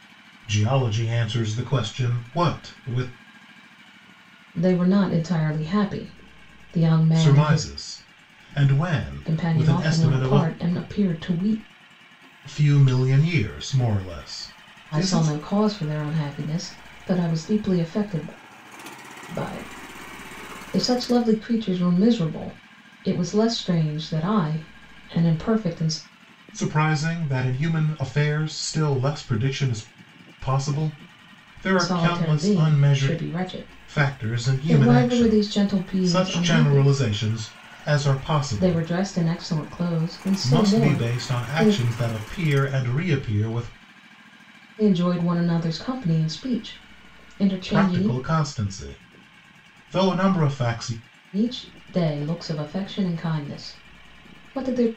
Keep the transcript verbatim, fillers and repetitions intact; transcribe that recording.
Geology answers the question, what, with... They were not entirely happy. The young man surmises. And when? Companion with an estimate of apart a... and appeared to weep. A few million years, more or less. I Isn't... saw no cause for their unhappiness, but I was deeply affected by it. If such lovely creatures were miserable, it was less strange that I, an imperfect and... Surprising that in human affairs still less prediction is possible. There are countless unmeasured factors in human action. Why were these gentle beings Such unhappy? Generalizations as are possible. They were dressed in excellent clothes and still must more. be based on actions they, that appear and reappear with. They enjoyed one another's company and speech, interchanging practical constancy. Though a number of facts each day looks of affection and kindness. What did their